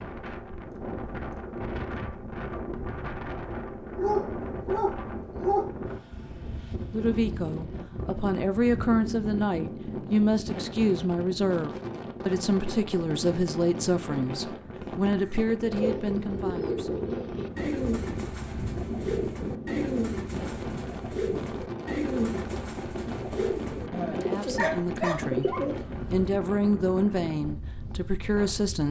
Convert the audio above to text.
Ludovico, upon every occurrence of the night, you must excuse my reserve, but it's some particulars of his late sufferings, when it appeared that he had been confined or so. Absent in the country, endeavoring, though in vain, to procure assistance